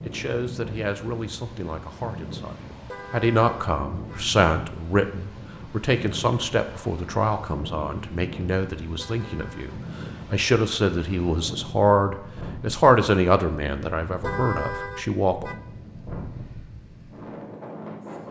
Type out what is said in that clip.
It shows that he has really something like a heart inside him. Had he not come, sent, written, or taken some step before the trial comes on to make you know that he was thinking of you, I should have said that he was as hard as any other man that I've ever heard of. She walked